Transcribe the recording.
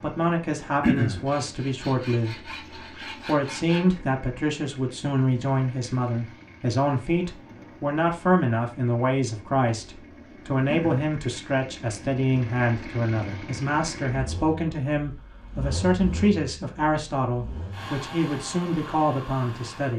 But Monica's happiness was to be short-lived, for it seemed that Patricius would soon rejoin his mother. His own feet were not firm enough in the ways of Christ to enable him to stretch a steadying hand to another. His master had spoken to him of a certain treatise of Aristotle, which he would soon be called upon to study.